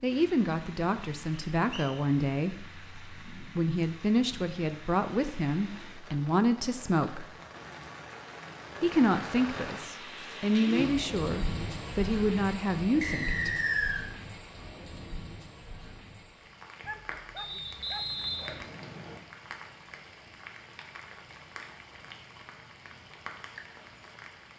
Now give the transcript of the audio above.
They even got the doctor some tobacco one day, when he had finished what he had brought with him and wanted to smoke. He cannot think this, and you may be sure that he would not have you think it.